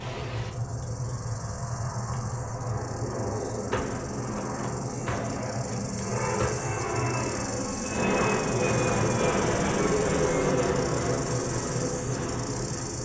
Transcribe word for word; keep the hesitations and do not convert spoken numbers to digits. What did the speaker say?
(no speech)